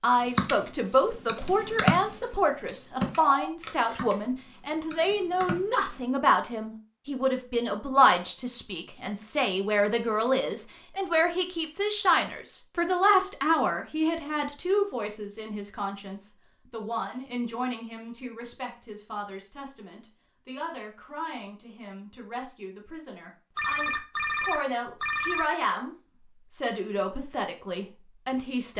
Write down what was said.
I spoke to both the porter and the portress, a fine, stout woman, and they know nothing about him. He would have been obliged to speak and say where the girl is, and where he keeps his shiners. For the last hour he had had 2 voices in his conscience, the one enjoining him to respect his father's testament, the other crying to him to rescue the prisoner. Coronel, here I am, said Udo pathetically, and he stepped